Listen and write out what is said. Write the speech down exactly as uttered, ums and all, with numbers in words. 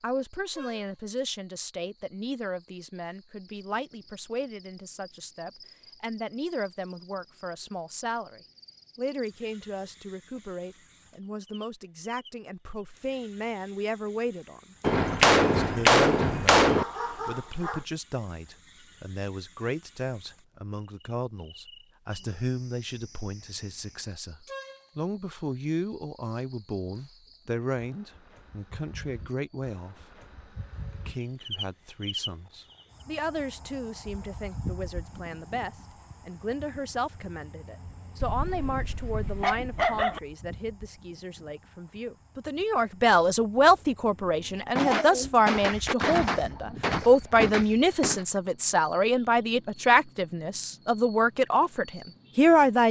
I was personally in a position to state that neither of these men could be lightly persuaded into such a step, and that neither of them would work for a small salary. Later he came to us to recuperate, and was the most exacting and profane man we ever waited on. But the Pope had just died, and there was great doubt among the cardinals as to whom they should appoint as his successor. Long before you or I were born, there reigned, in a country a great way off, a king who had three sons. The others, too, seemed to think the wizard's plan the best, and Glinda herself commended it. So on they marched toward the line of palm trees that hid the Skeezers Lake from view. But the New York Bell is a wealthy corporation and had thus far managed to hold Benda, both by the munificence of its salary and by the attractiveness of the work it offered him. Here are thy